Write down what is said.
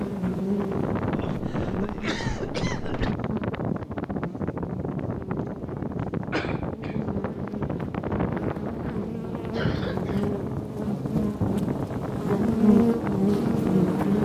(no speech)